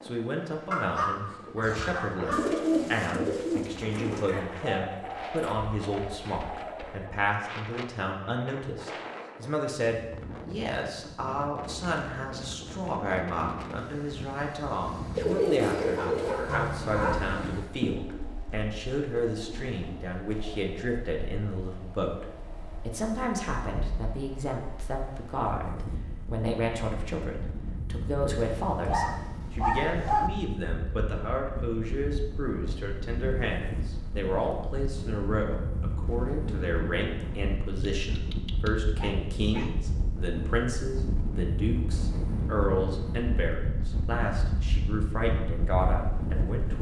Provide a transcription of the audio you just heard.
So we went up a mountain where a shepherd lived, and, exchanging clothing with him, put on his old smock, and passed into the town unnoticed. His mother said, "Yes, our son has a strawberry mark under his right arm." Shortly after, outside the town to the field, and showed her the stream down which he had drifted in the little boat. It sometimes happened that the exempt of the guard, when they ran short of children, took those who had fathers. She began to weave them, but the hard hosiers bruised her tender hands. They were all placed in a row, according to their rank and position. First came kings, then princes, then dukes, earls, and barons. Last, she grew frightened and got up, and went